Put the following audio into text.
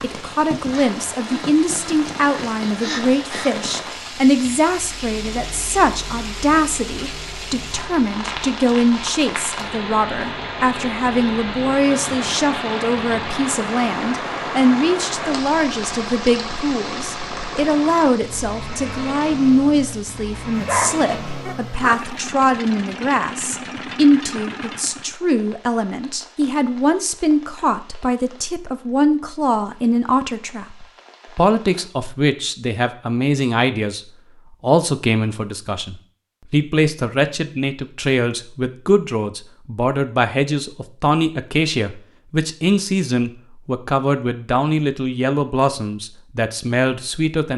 It caught a glimpse of the indistinct outline of a great fish, and, exasperated at such audacity, determined to go in chase of the robber. After having laboriously shuffled over a piece of land and reached the largest of the big pools, it allowed itself to glide noiselessly from its slip, a path trodden in the grass, into its true element. He had once been caught by the tip of one claw in an otter trap. Politics, of which they have amazing ideas, also came in for discussion. Replace the wretched native trails with good roads bordered by hedges of thorny acacia, which in season were covered with downy little yellow blossoms that smelled sweeter than